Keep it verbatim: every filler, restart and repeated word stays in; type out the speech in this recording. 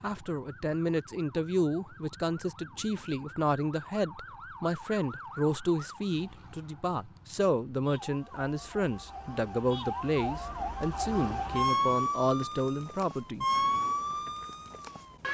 After a ten minutes interview, which consisted chiefly of nodding the head, my friend rose to his feet to depart. So the merchant and his friends dug about the place, and soon came upon all the stolen property.